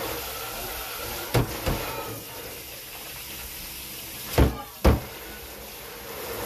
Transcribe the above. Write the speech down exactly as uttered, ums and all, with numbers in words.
(no speech)